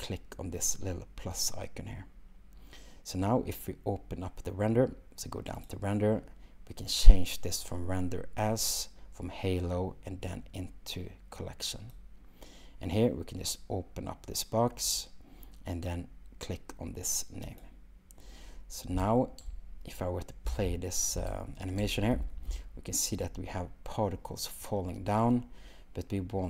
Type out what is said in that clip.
click on this little plus icon here. So now if we open up the render, so go down to render, we can change this from render as, from halo, and then into collection. And here we can just open up this box and then click on this name. So now if I were to play this animation here, we can see that we have particles falling down, but we won't